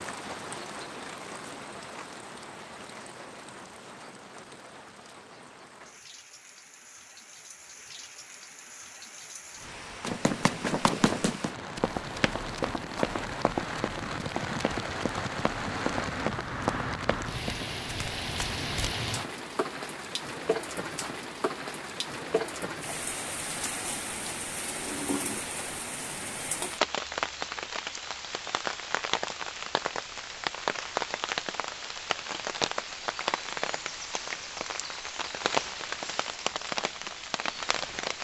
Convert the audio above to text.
(no speech)